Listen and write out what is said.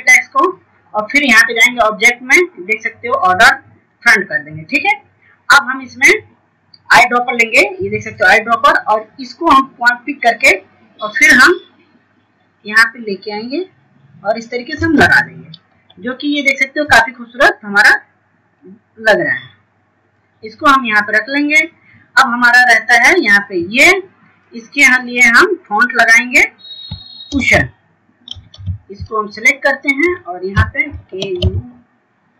Text को और फिर यहाँ पे जाएंगे ऑब्जेक्ट में, देख सकते हो ऑर्डर फ्रंट कर देंगे। ठीक है, अब हम इसमें आई ड्रॉपर लेंगे, ये देख सकते हो आई ड्रॉपर, और इसको हम पॉइंट पिक करके और फिर हम यहाँ पे लेके आएंगे और इस तरीके से हम लगा देंगे, जो कि ये देख सकते हो काफी खूबसूरत हमारा लग रहा है। इसको हम यहाँ पे रख लेंगे। अब हमारा रहता है यहाँ पे ये, इसके लिए हम फॉन्ट लगाएंगे कुशन, इसको हम सिलेक्ट करते हैं और यहाँ पे